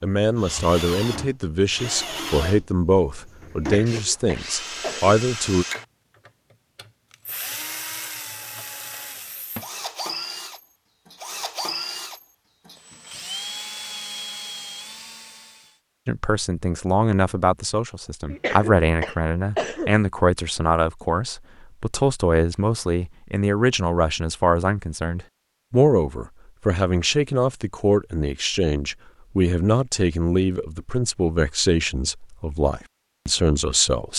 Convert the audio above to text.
A man must either imitate the vicious or hate them both, or dangerous things, either to... person thinks long enough about the social system. I've read Anna Karenina and the Kreutzer Sonata, of course, but Tolstoy is mostly in the original Russian as far as I'm concerned. Moreover, for having shaken off the court and the exchange, we have not taken leave of the principal vexations of life. It concerns ourselves.